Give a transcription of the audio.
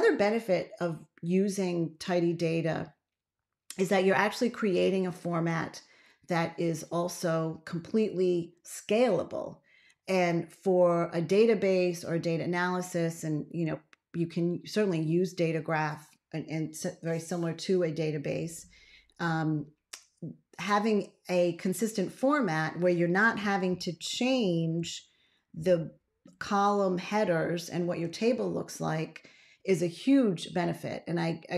Another benefit of using Tidy Data is that you're actually creating a format that is also completely scalable. And for a database or data analysis, and you can certainly use Data Graph and very similar to a database, having a consistent format where you're not having to change the column headers and what your table looks like is a huge benefit. And I